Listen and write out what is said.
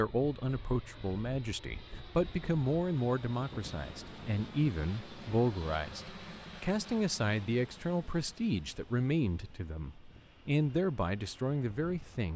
their old unapproachable majesty, but become more and more democratized and even vulgarized, casting aside the external prestige that remained to them, and thereby destroying the very thing